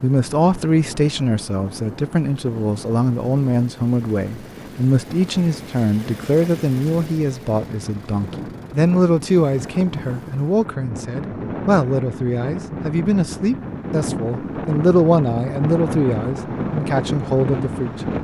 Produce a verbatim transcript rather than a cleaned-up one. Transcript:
We must all three station ourselves at different intervals along the old man's homeward way, and must each in his turn declare that the mule he has bought is a donkey. Then little Two Eyes came to her and woke her and said, "Well, little Three Eyes, have you been asleep?" Thus full, then little One Eye and little Three Eyes, and catching hold of the fruit.